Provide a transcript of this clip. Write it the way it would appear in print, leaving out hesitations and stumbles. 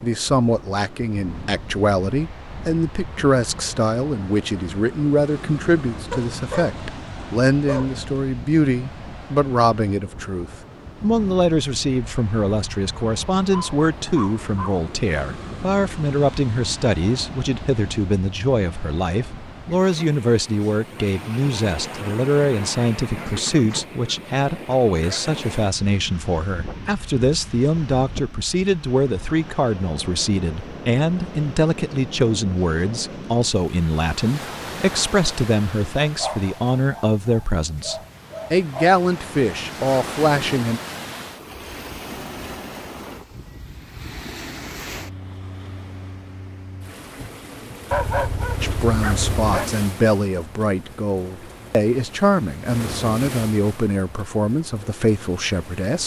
It is somewhat lacking in actuality, and the picturesque style in which it is written rather contributes to this effect, lending the story beauty, but robbing it of truth. Among the letters received from her illustrious correspondents were 2 from Voltaire. Far from interrupting her studies, which had hitherto been the joy of her life, Laura's university work gave new zest to the literary and scientific pursuits which had always such a fascination for her. After this, the young doctor proceeded to where the 3 cardinals were seated, and, in delicately chosen words, also in Latin, expressed to them her thanks for the honor of their presence. A gallant fish, all flashing and brown spots and belly of bright gold. A is charming, and the sonnet on the open-air performance of the faithful shepherdess